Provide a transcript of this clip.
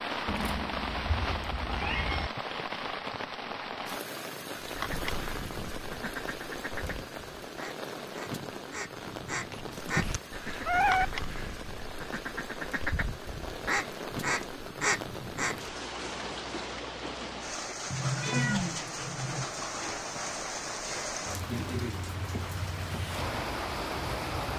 (no speech)